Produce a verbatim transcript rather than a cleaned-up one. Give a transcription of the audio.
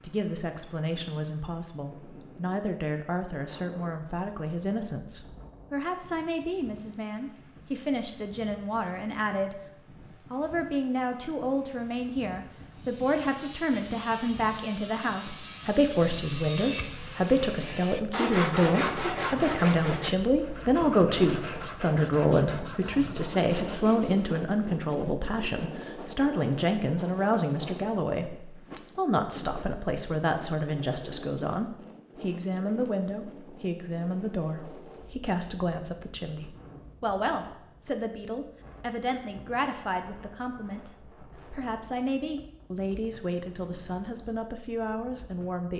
To give this explanation was impossible. Neither dared Arthur assert more emphatically his innocence. "Perhaps I may be, Missus Mann." He finished the gin and water, and added, "Oliver being now too old to remain here, the board have determined to have him back into the house." Had they forced his window? Had they took a skeleton key to his door? Had they come down the chimbley? Then I'll go too, thundered Roland, who, truth to say, had flown into an uncontrollable passion, startling Jenkins and arousing Mister Galloway. "I'll not stop in a place where that sort of injustice goes on." He examined the window, he examined the door, he cast a glance up the chimney. "Well, well," said the beadle, evidently gratified with the compliment. "Perhaps I may be." Ladies, wait until the sun has been up a few hours and warmed the